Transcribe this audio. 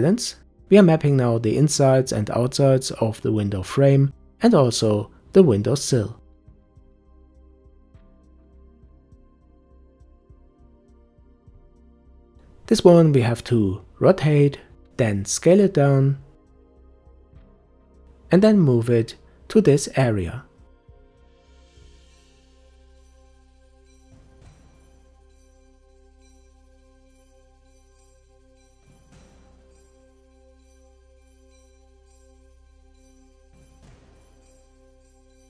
we are mapping now the insides and outsides of the window frame and also the window sill. This one we have to rotate, then scale it down, and then move it to this area.